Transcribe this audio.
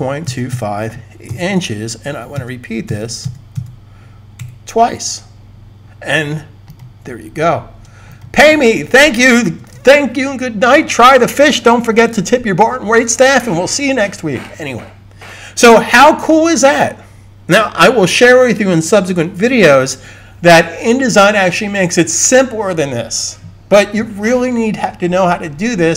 0.25 inches, and I want to repeat this twice. And there you go. Pay me. Thank you. Thank you and good night. Try the fish. Don't forget to tip your bar and wait staff, and we'll see you next week. Anyway, so how cool is that? Now, I will share with you in subsequent videos that InDesign actually makes it simpler than this. But you really need to know how to do this